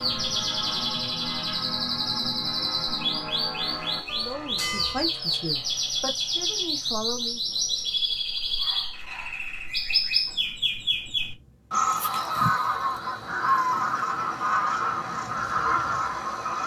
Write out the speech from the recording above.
No, to fight with you. But shouldn't he follow me?